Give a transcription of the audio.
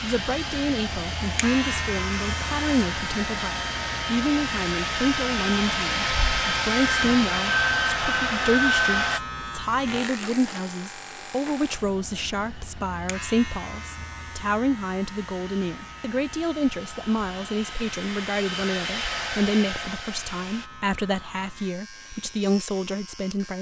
It was a bright day in April when he and his family rode pattering in for Temple Bar, leaving behind them quaint old London town, its blank stone walls, its crooked, dirty streets, its high gabled wooden houses, over which rose the sharp spire of St. Paul's, towering high into the golden air. With a great deal of interest that Myles and his patron regarded one another when they met for the first time, after that half year which the young soldier had spent in France.